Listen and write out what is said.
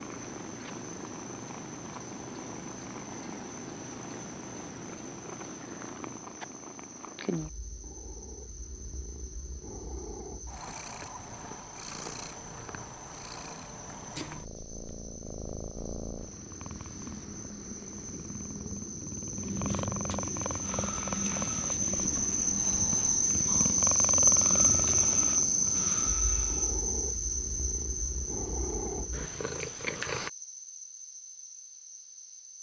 Can you?